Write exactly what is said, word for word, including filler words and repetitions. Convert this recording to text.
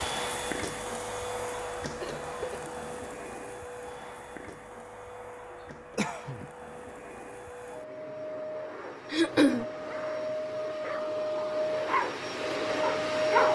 (no speech)